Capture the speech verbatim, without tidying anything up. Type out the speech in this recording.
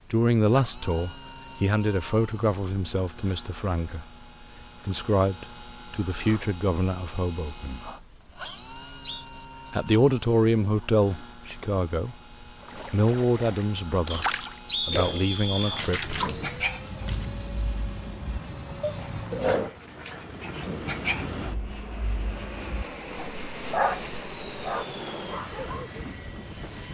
During the last tour, he handed a photograph of himself to Mister Franke, inscribed, "To the future governor of Hoboken." At the Auditorium Hotel, Chicago, Millward Adams' brother, about leaving on a trip,